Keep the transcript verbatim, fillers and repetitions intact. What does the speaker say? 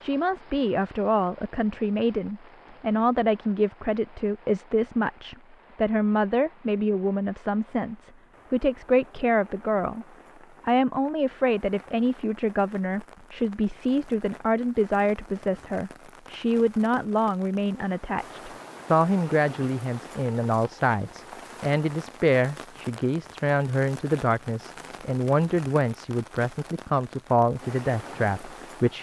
She must be, after all, a country maiden, and all that I can give credit to is this much, that her mother may be a woman of some sense, who takes great care of the girl. I am only afraid that if any future governor should be seized with an ardent desire to possess her, she would not long remain unattached. Saw him gradually hemmed in on all sides, and in despair she gazed round her into the darkness, and wondered whence he would presently come to fall into the death trap which